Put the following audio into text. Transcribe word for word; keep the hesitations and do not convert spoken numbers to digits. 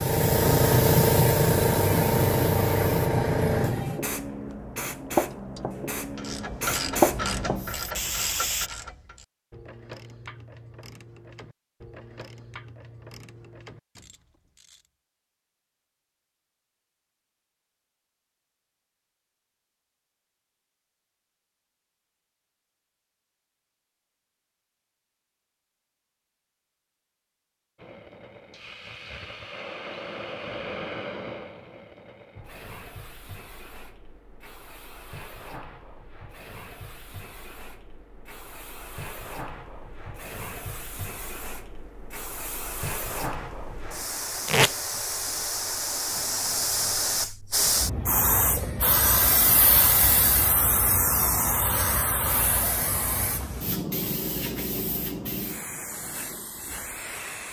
(no speech)